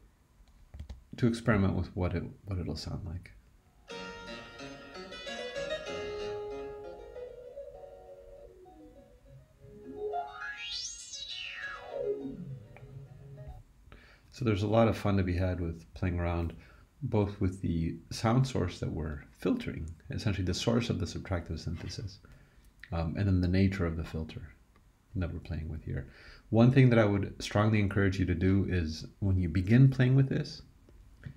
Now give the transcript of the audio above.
to experiment with what it'll sound like. So there's a lot of fun to be had with playing around both with the sound source that we're filtering, essentially the source of the subtractive synthesis, and then the nature of the filter that we're playing with here. One thing that I would strongly encourage you to do is when you begin playing with this,